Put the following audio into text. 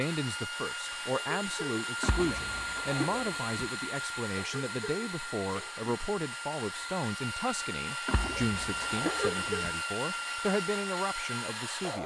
abandons the first, or absolute exclusion, and modifies it with the explanation that the day before a reported fall of stones in Tuscany, June 16, 1794, there had been an eruption of Vesuvius.